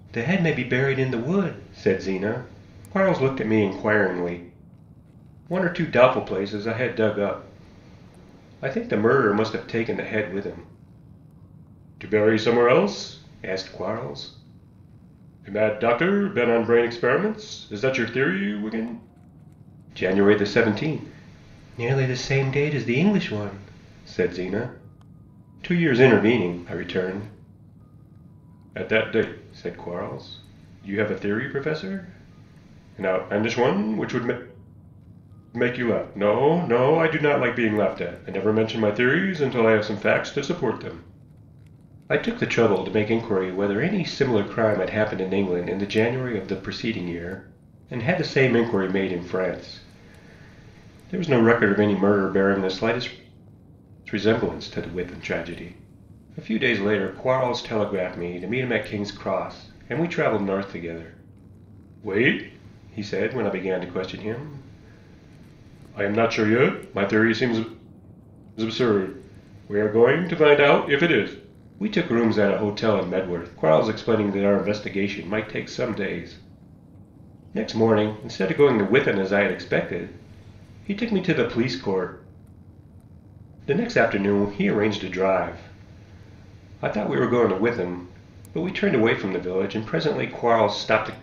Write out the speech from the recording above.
"The head may be buried in the wood," said Zena. Quarles looked at me inquiringly. "One or two doubtful places I had dug up. I think the murderer must have taken the head with him." "To bury somewhere else?" asked Quarles. "The mad doctor bent on brain experiments? Is that your theory, Wigan?" "January the 17th. "Nearly the same date as the English one," said Zena. 2 years intervening," I returned. "At that date," said Quarles. "You have a theory, Professor? An outlandish one which would make you laugh?" No, I do not like being laughed at. I never mention my theories until I have some facts to support them." I took the trouble to make inquiry whether any similar crime had happened in England in the January of the preceding year, and had the same inquiry made in France. There was no record of any murder bearing the slightest resemblance to the Witham tragedy. A few days later, Quarles telegraphed me to meet him at King's Cross, and we traveled north together. "Wait," he said when I began to question him. "I am not sure yet. My theory seems absurd. We are going to find out if it is." We took rooms at a hotel in Medworth, Quarles explaining that our investigation might take some days. Next morning, instead of going to Witham as I had expected, he took me to the police court. The next afternoon, he arranged a drive. I thought we were going to Witham, but we turned away from the village, and presently Quarles stopped